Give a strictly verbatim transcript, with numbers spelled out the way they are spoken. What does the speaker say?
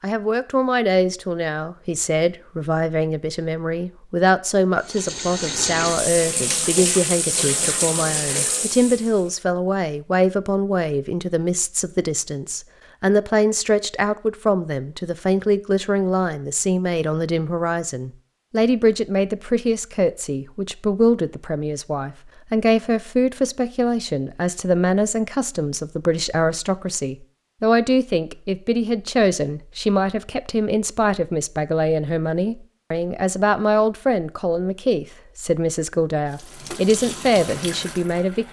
"I have worked all my days till now," he said, reviving a bitter memory, "without so much as a plot of sour earth as big as your handkerchief to call my own." The timbered hills fell away, wave upon wave, into the mists of the distance, and the plain stretched outward from them to the faintly glittering line the sea made on the dim horizon. Lady Bridget made the prettiest curtsy, which bewildered the Premier's wife, and gave her food for speculation as to the manners and customs of the British aristocracy. Though I do think, if Biddy had chosen, she might have kept him in spite of Miss Bagley and her money. "As about my old friend Colin McKeith," said Missus Gildea. "It isn't fair that he should be made a victim